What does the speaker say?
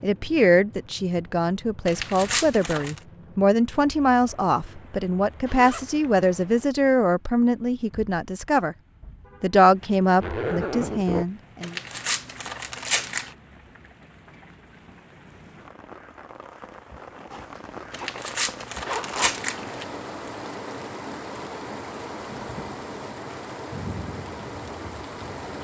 It appeared that she had gone to a place called Weatherbury, more than 20 miles off, but in what capacity, whether as a visitor or permanently, he could not discover. The dog came up, licked his hand, and